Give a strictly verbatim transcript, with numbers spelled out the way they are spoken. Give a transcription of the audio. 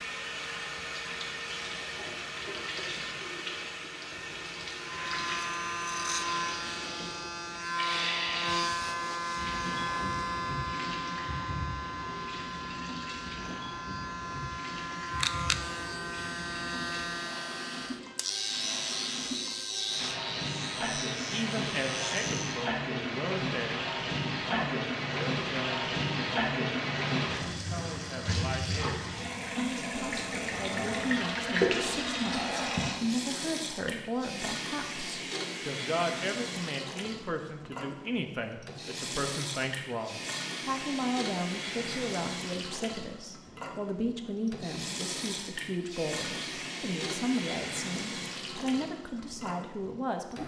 Does God ever command any person to do anything that the person thinks wrong? Half a mile down, we get to a rocky precipitous, while the beach beneath them was heaped with huge boulders. It was somebody I had seen, but I never could decide who it was, but I